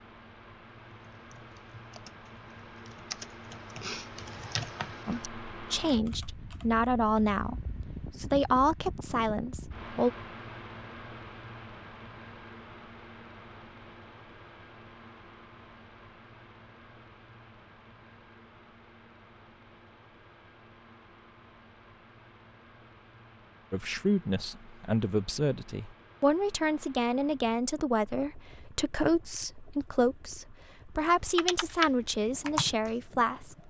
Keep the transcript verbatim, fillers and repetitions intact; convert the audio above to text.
Changed, not at all now. So they all kept silence, while of shrewdness and of absurdity. One returns again and again to the weather, to coats and cloaks, perhaps even to sandwiches in the sherry flask.